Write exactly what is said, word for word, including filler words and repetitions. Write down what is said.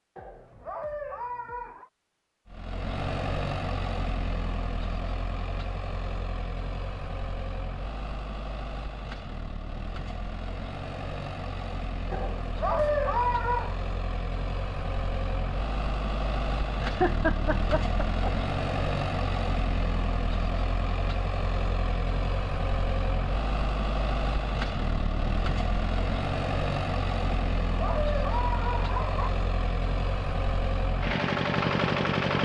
(no speech)